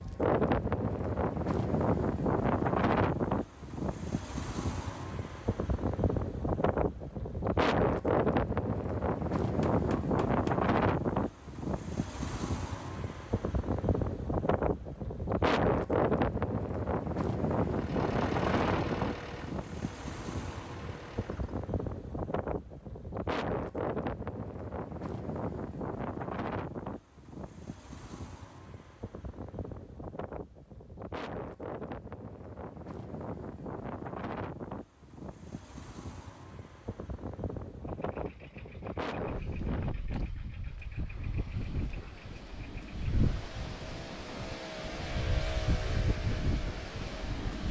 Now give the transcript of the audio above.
(no speech)